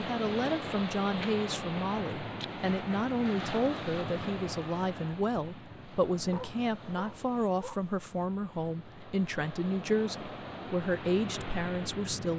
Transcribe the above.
had a letter from John Hayes from Molly, and it not only told her that he was alive and well, but was in camp not far off from her former home in Trenton, New Jersey, where her aged parents were still